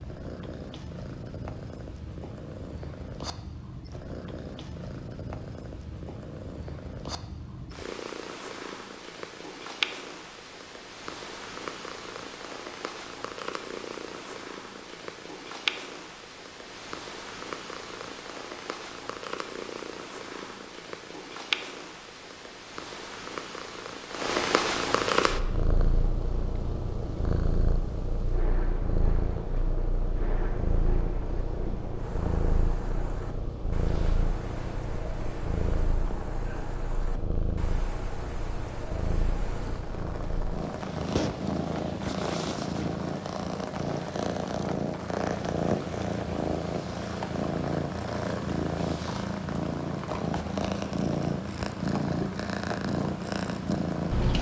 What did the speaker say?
(no speech)